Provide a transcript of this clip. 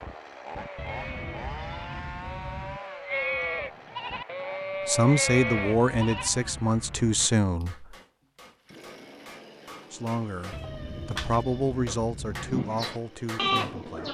Some say the war ended 6 months too soon. It's longer. The probable results are too awful to contemplate.